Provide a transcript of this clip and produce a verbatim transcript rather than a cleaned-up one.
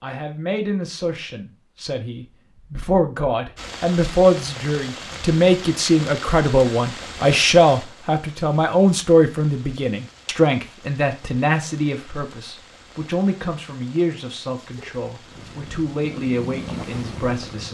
"I have made an assertion," said he, "before God, and before this jury, to make it seem a credible one. I shall have to tell my own story from the beginning. Strength and that tenacity of purpose, which only comes from years of self-control, were too lately awakened in his breast